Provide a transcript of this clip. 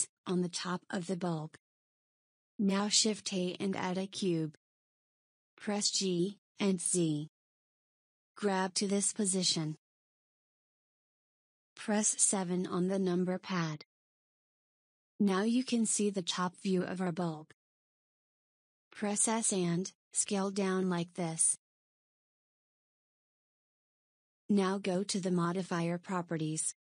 dots on the top of the bulb. Now Shift A and add a cube. Press G and Z. Grab to this position. Press 7 on the number pad. Now you can see the top view of our bulb. Press S and scale down like this. Now go to the modifier properties,